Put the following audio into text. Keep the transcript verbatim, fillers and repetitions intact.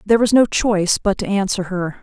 There was no choice but to answer her.